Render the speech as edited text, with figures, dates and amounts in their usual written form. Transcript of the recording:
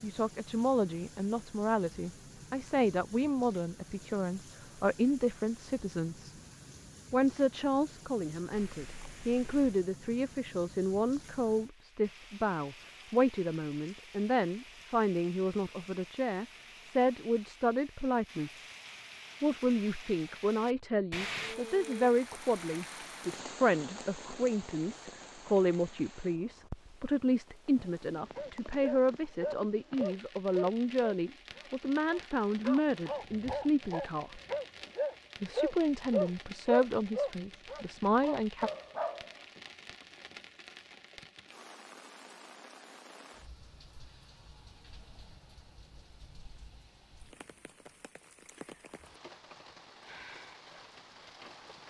You talk etymology and not morality. I say that we modern Epicureans are indifferent citizens. When Sir Charles Collingham entered, he included the three officials in one cold, stiff bow, waited a moment, and then, finding he was not offered a chair, said with studied politeness, "What will you think when I tell you that this very Quadling, this friend, acquaintance, call him what you please, but at least intimate enough to pay her a visit on the eve of a long journey, was a man found murdered in the sleeping car?" The superintendent preserved on his face the smile and kept.